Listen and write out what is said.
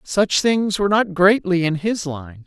Such things were not greatly in his line.